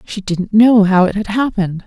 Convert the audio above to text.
She didn't know how it had happened.